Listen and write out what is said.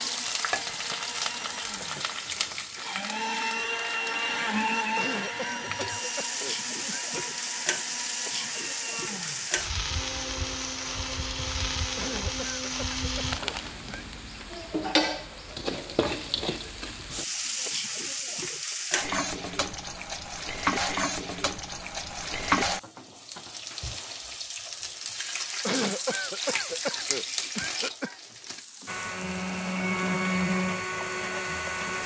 (no speech)